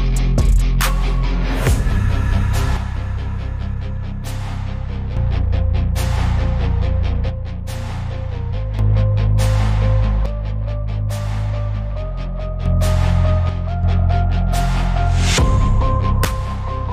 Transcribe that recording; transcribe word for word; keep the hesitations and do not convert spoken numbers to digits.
(no speech)